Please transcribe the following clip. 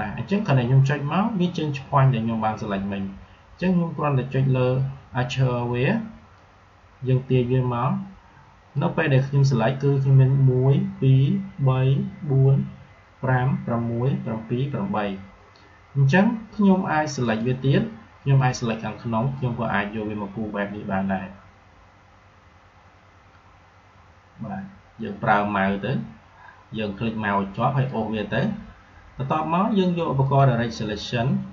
អញ្ចឹងគ្រាន់តែខ្ញុំចុចមកវាចេញ point ដែលខ្ញុំបាន select មិញអញ្ចឹងខ្ញុំគ្រាន់តែចុចលើ archer វាយើងទាញវាមកនៅពេលដែលខ្ញុំ select គឺខ្ញុំមាន 1 2 3 4 5 6 7 8 អញ្ចឹងខ្ញុំអាច select វាទៀតខ្ញុំអាច select ខាងក្នុងខ្ញុំក៏អាចយកវាមកគូបែបនេះបានដែរបាទយើងប្រើ mouse ទៅយើង click mouse ជាប់ហើយអូសវាទៅបន្ទាប់មកយើងយកឧបករណ៍ direct selection